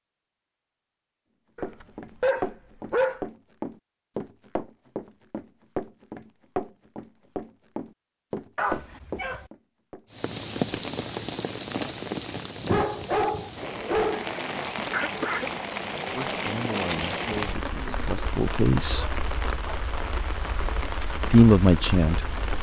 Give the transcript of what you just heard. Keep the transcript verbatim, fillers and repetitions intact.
Face. Theme of my chant,